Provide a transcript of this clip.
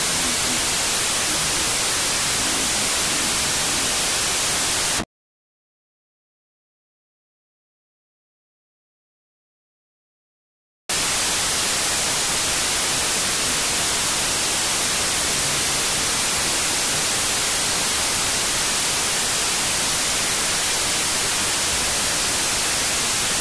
(no speech)